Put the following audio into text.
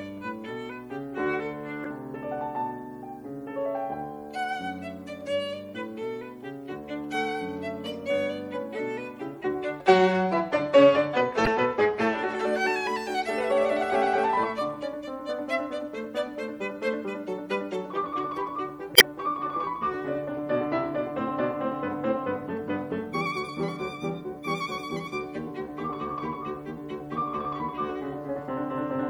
(no speech)